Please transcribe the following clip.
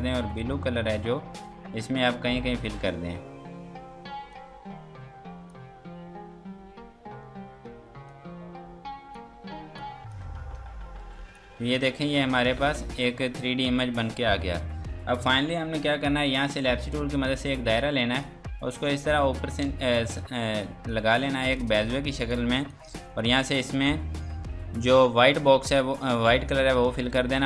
और blue colour है जो, इसमें आप कहीं कहीं फिल कर दें। ये देखें, ये हमारे पास एक 3D इमेज बन के आ गया। अब फाइनली हमने क्या करना है, यहाँ से एलिप्स टूल की मदद से एक दायरा लेना है, उसको इस तरह ऊपर से लगा लेना है एक बेजवे की शक्ल में, और यहाँ से इसमें जो वाइट बॉक्स है वो वाइट कलर है वो फिल कर देना।